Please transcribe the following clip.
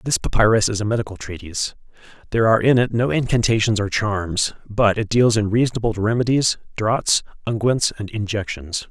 This papyrus is a medical treatise. There are in it no incantations or charms, but it deals in reasonable remedies, draughts, unguents, and injections.